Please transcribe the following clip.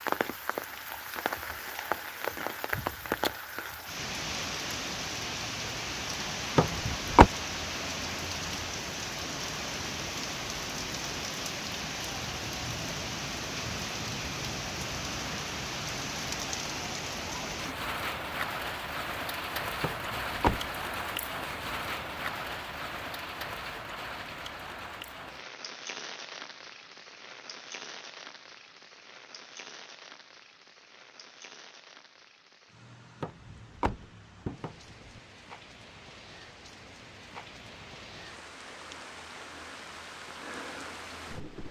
(no speech)